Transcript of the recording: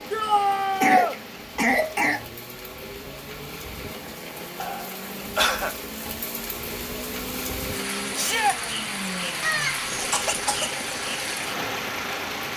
(no speech)